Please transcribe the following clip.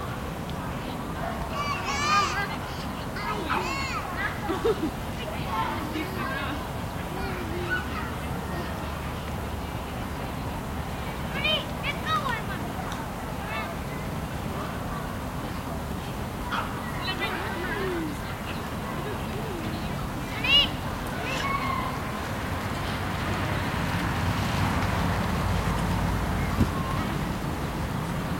(no speech)